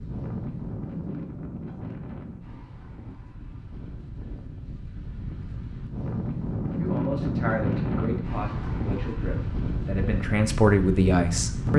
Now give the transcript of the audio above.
Almost entirely to the great deposits of glacial drift that had been transported with the ice.